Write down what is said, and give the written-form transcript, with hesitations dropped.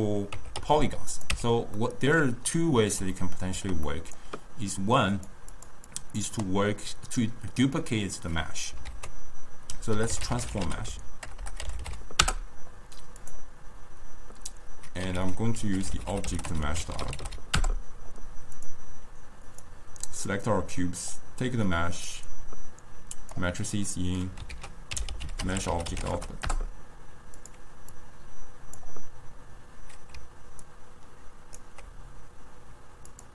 polygons. So there are two ways that it can potentially work. One is to duplicate the mesh. So let's transform mesh, and I'm going to use the object mesh style. Select our cubes, take the mesh matrices in mesh object output.